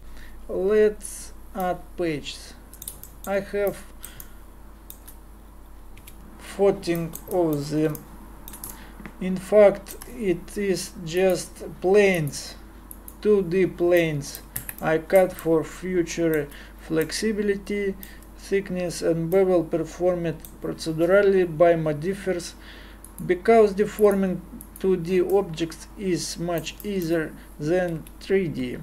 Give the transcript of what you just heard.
Let's add pages. I have 14 of them. In fact, it is just planes, 2D planes. I cut for future flexibility, thickness and bevel performed procedurally by modifiers. Because deforming 2D objects is much easier than 3D.